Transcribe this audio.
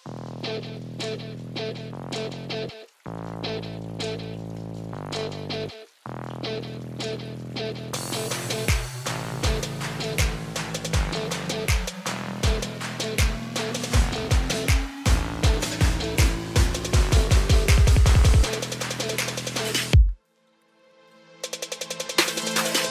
(no speech)